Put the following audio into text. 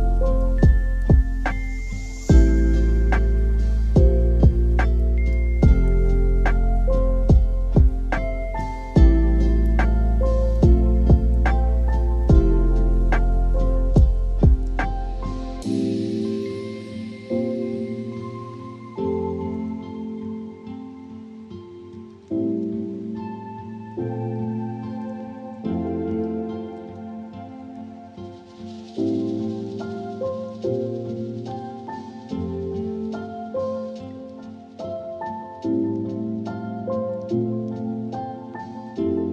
(no speech)